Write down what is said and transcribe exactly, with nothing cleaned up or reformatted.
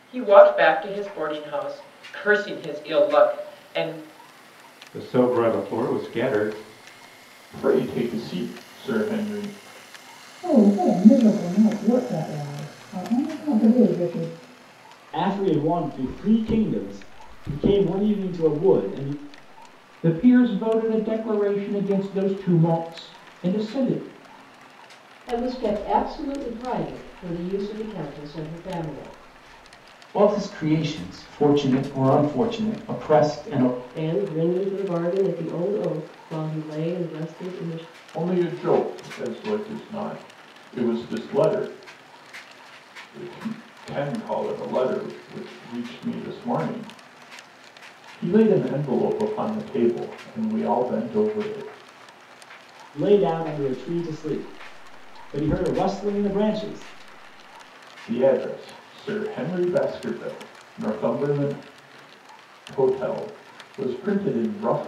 He walked back to his boarding house, cursing his ill luck, and the silver on the floor was scattered. Pray take a seat, Sir Henry. Oh, what a miserable night's work that was. I only can't believe Richard. After he had wandered through three kingdoms, he came one evening to a wood, and he... The peers voted a declaration against those tumults and assented. It was kept absolutely private for the use of the Countess and her family. All his creations, fortunate or unfortunate, oppressed and... And ringing to the bargain at the old oak while he lay and rested in the... Only a joke, as like as not. It was this letter, if you can call it a letter, which reached me this morning. He laid an envelope upon the table, and we all bent over it. He lay down under a tree to sleep, but he heard a rustling in the branches. The address, Sir Henry Baskerville, Northumberland Hotel, was printed in rough